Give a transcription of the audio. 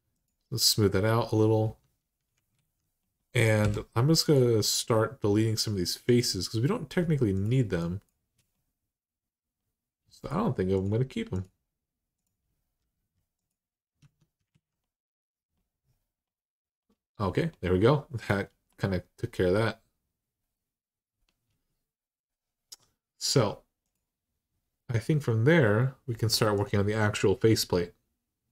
Let's smooth that out a little. And I'm just going to start deleting some of these faces because we don't technically need them. So I don't think I'm going to keep them. Okay, there we go. That kind of took care of that. So I think from there, we can start working on the actual faceplate.